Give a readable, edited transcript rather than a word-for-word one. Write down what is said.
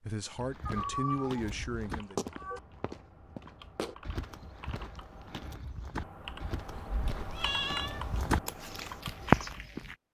with his heart continually assuring him that